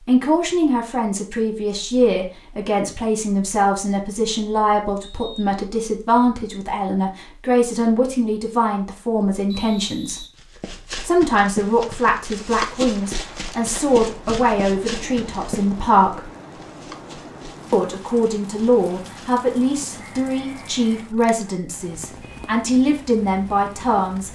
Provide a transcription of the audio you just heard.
In cautioning her friends the previous year against placing themselves in a position liable to put them at a disadvantage with Eleanor, Grace had unwittingly divined the former's intentions. Sometimes the rook flapped his black wings and soared away over the treetops in the park. Would, according to law, have at least 3 chief residences, and he lived in them by turns